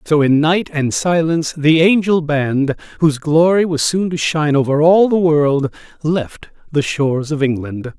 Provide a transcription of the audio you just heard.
So in night and silence, the angel band, whose glory was soon to shine over all the world, left the shores of England.